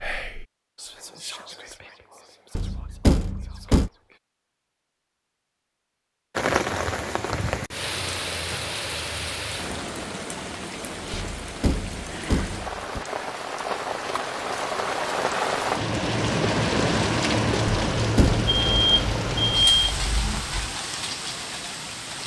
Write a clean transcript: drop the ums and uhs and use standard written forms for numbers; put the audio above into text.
Hey.